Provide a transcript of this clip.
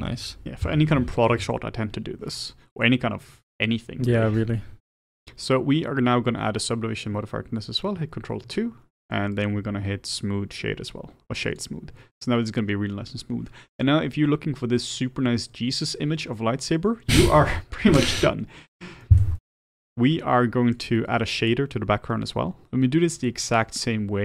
Nice. Yeah, for any kind of product shot, I tend to do this. Or any kind of anything. Yeah, really. So we are now going to add a subdivision modifier to this as well. Hit Ctrl-2. And then we're going to hit smooth shade as well, or shade smooth. So now it's going to be really nice and smooth. And now if you're looking for this super nice Jesus image of lightsaber, you are pretty much done. We are going to add a shader to the background as well. And we do this the exact same way